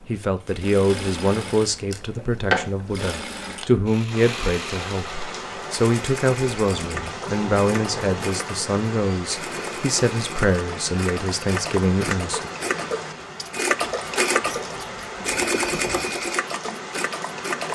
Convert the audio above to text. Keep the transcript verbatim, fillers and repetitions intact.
He felt that he owed his wonderful escape to the protection of Baudin, to whom he had prayed for hope. So he took out his rosary, and bowing his head as the sun rose, he said his prayers and made his thanksgiving earnestly.